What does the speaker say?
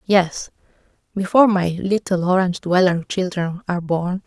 Yes, before my little orange dweller children are born,